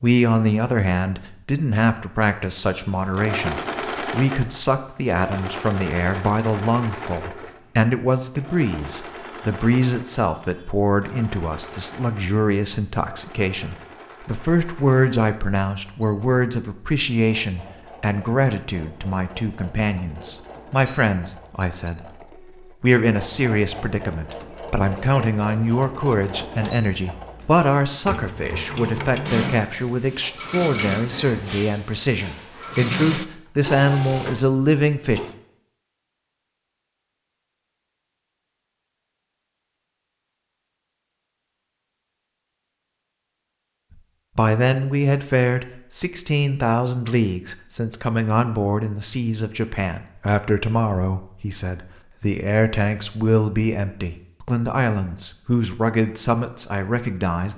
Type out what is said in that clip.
We, on the other hand, didn't have to practice such moderation. We could suck the atoms from the air by the lungful, and it was the breeze itself that poured into us this luxurious intoxication. The first words I pronounced were words of appreciation and gratitude to my two companions. "My friends," I said, "we are in a serious predicament, but I'm counting on your courage and energy." But our suckerfish would effect their capture with extraordinary certainty and precision. In truth, this animal is a living fish. By then we had fared 16,000 leagues since coming on board in the seas of Japan. "After tomorrow," he said, "the air tanks will be empty." Falkland Islands, whose rugged summits I recognized